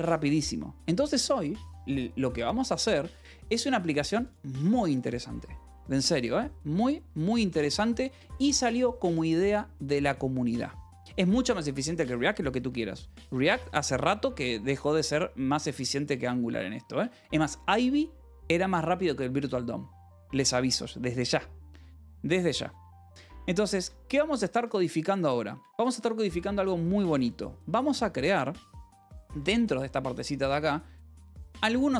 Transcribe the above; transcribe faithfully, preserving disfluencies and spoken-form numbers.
rapidísimo. Entonces hoy lo que vamos a hacer es una aplicación muy interesante. En serio, ¿eh? Muy, muy interesante y salió como idea de la comunidad. Es mucho más eficiente que React, que lo que tú quieras. React hace rato que dejó de ser más eficiente que Angular en esto, ¿eh? Es más, Ivy era más rápido que el Virtual D O M. Les aviso, desde ya. Desde ya. Entonces, ¿qué vamos a estar codificando ahora? Vamos a estar codificando algo muy bonito. Vamos a crear, dentro de esta partecita de acá, algunos